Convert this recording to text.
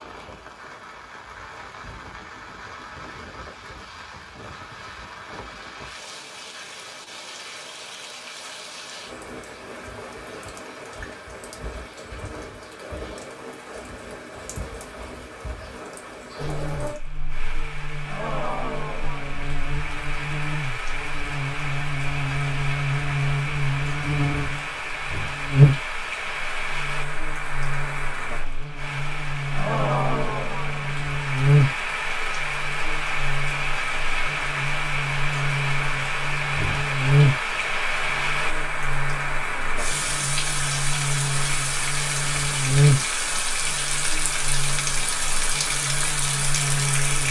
(no speech)